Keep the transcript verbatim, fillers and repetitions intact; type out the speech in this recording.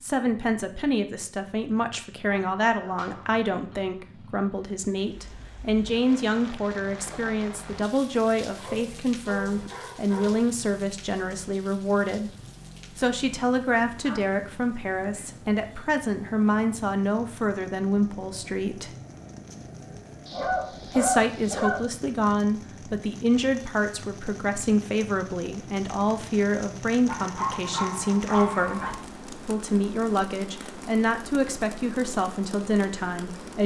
Seven pence a penny of this stuff ain't much for carrying all that along, I don't think, grumbled his mate, and Jane's young porter experienced the double joy of faith confirmed and willing service generously rewarded. So she telegraphed to Derek from Paris, and at present her mind saw no further than Wimpole Street. His sight is hopelessly gone, but the injured parts were progressing favorably, and all fear of brain complications seemed over. To meet your luggage, and not to expect you herself until dinner time,